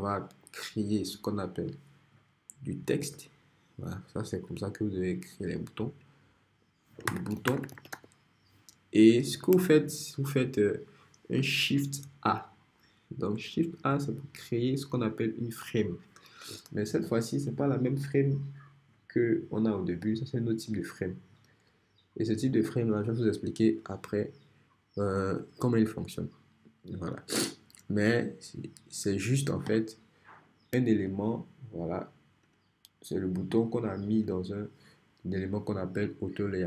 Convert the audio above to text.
On va créer ce qu'on appelle du texte. Voilà, ça c'est comme ça que vous devez créer les boutons. Et ce que vous faites un Shift A. Donc Shift A, c'est pour créer ce qu'on appelle une frame. Mais cette fois-ci, c'est pas la même frame que on a au début. Ça c'est un autre type de frame. Et ce type de frame là, je vais vous expliquer après comment il fonctionne. Voilà. Mais c'est juste en fait un élément. Voilà. C'est le bouton qu'on a mis dans un élément qu'on appelle auto layout.